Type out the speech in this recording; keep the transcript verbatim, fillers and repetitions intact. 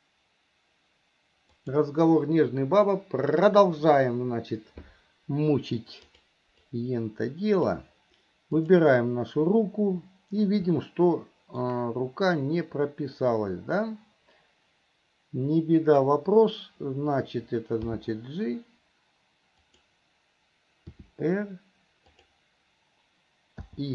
Разговор нежный баба. Продолжаем, значит, мучить ента дело. Выбираем нашу руку и видим, что э, рука не прописалась, да? Не беда, вопрос. Значит, это значит G, R,